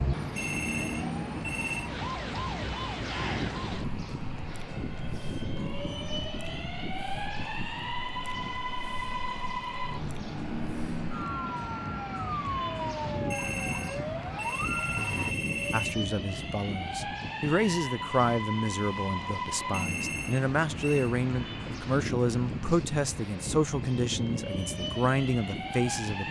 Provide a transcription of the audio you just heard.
Masters of his fellows. He raises the cry of the miserable and the despised, and in a masterly arraignment of commercialism, protests against social conditions, against the grinding of the faces of the